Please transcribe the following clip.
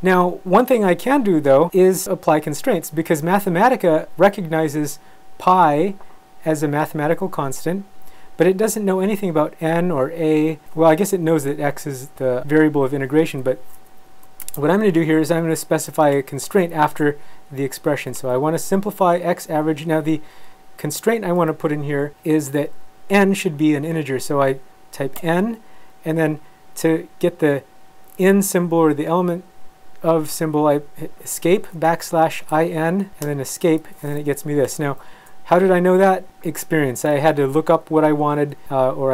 Now, one thing I can do, though, is apply constraints, because Mathematica recognizes pi as a mathematical constant, but it doesn't know anything about n or a. Well, I guess it knows that x is the variable of integration, but what I'm going to do here is I'm going to specify a constraint after the expression. So I want to simplify x average. Now, the constraint I want to put in here is that n should be an integer. So I type n, and then to get the in symbol or the element of symbol, I hit escape, \in, and then escape, and then it gets me this. Now, how did I know that? Experience. I had to look up what I wanted, or